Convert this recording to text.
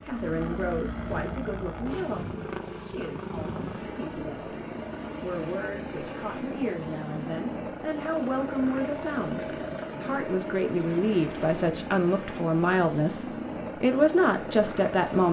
Catherine rose quite a good looking girl. She is almost beautiful, were words which caught her ears now and then, and how welcome were the sounds! Her heart was greatly relieved by such unlooked for mildness. It was not just at that moment